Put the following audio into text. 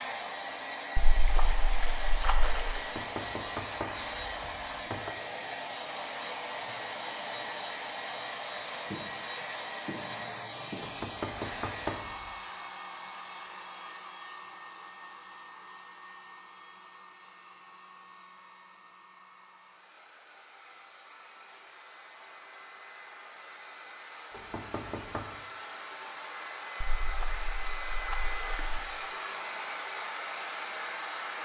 (no speech)